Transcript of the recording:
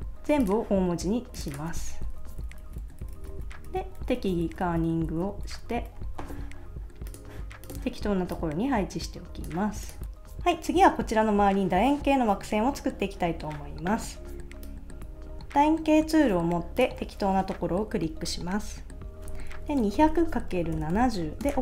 全部を大文字にします。で、適宜カーニングをして適当なところに配置しておきます。はい、次はこちらの周りに楕円形の枠線を作っていきたいと思います。楕円形ツールを持って適当なところをクリックします。で、200×70 で